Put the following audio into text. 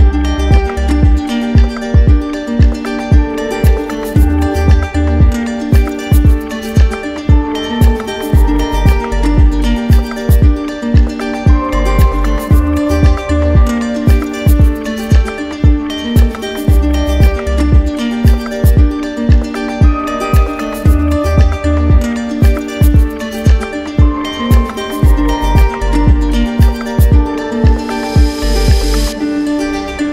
(no speech)